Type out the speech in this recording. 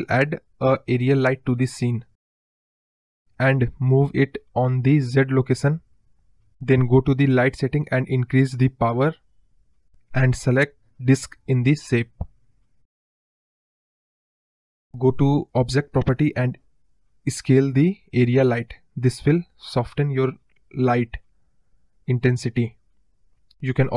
add a aerial light to this scene and move it on the Z location. Then go to the light setting and increase the power and select disk in the shape. Go to object property and scale the area light. This will soften your light intensity. You can